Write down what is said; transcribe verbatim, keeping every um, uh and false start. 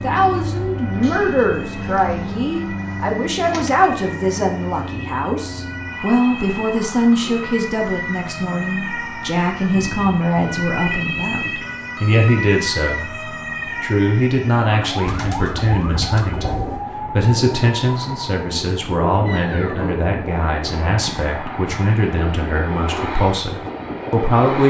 Thousand murders, cried he. I wish I was out of this unlucky house. Well, before the sun shook his doublet next morning, Jack and his comrades were up and about. And yet he did so. True, he did not actually importune Miss Huntington, but his attentions and services were all rendered under that guise and aspect which rendered them to her most repulsive. It will probably